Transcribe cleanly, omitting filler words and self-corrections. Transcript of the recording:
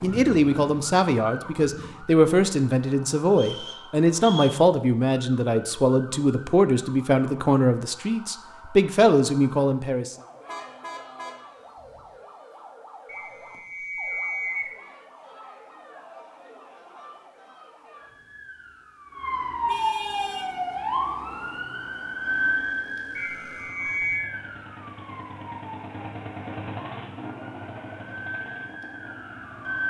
In Italy, we call them Savoyards because they were first invented in Savoy. And it's not my fault if you imagined that I'd swallowed 2 of the porters to be found at the corner of the streets. Big fellows whom you call in Paris.